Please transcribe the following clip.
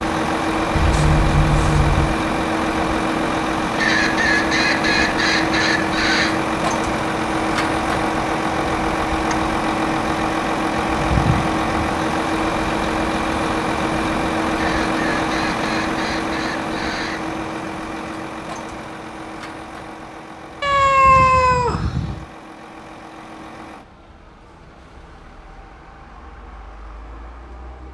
(no speech)